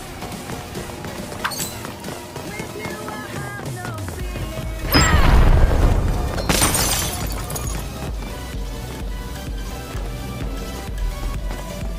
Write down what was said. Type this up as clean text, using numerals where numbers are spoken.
(no speech)